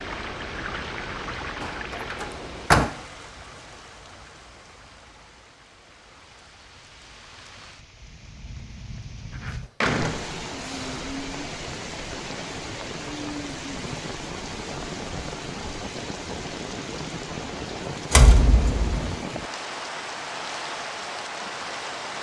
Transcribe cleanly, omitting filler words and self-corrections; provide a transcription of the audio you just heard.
(no speech)